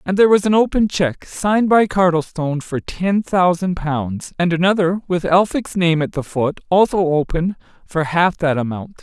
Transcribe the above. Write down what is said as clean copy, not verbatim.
and there was an open cheque signed by Cardlestone for £10,000, and another with Elphick's name at the foot, also open, for half that amount.